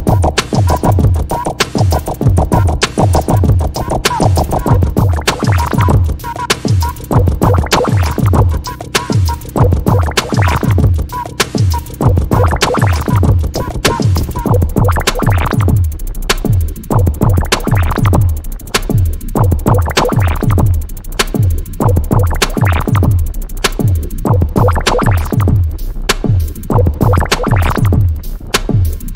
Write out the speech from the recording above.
(no speech)